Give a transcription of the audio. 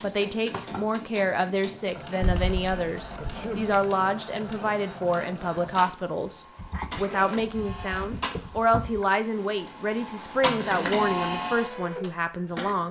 but they take more care of their sick than of any others. These are lodged and provided for in public hospitals, without making a sound, or else he lies in wait, ready to spring without warning on the first one who happens along.